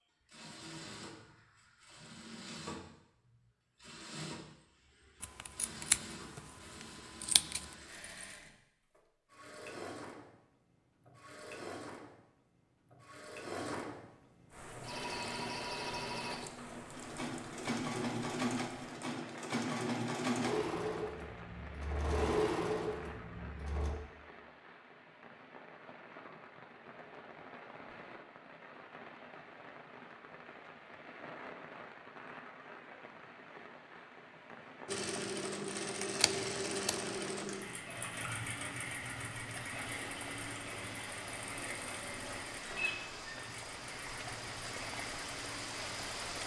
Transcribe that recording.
(no speech)